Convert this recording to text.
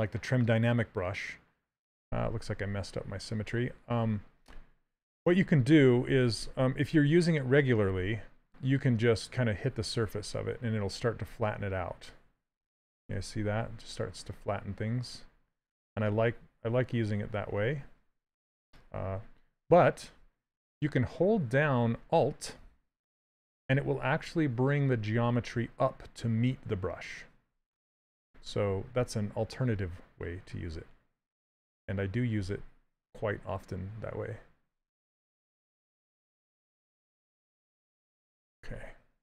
like the trim dynamic brush. Looks like I messed up my symmetry. What you can do is, if you're using it regularly, you can just kind of hit the surface of it and it'll start to flatten it out. You see that? It just starts to flatten things. And I like using it that way. But you can hold down Alt and it will actually bring the geometry up to meet the brush. So that's an alternative way to use it. And I do use it quite often that way. Okay.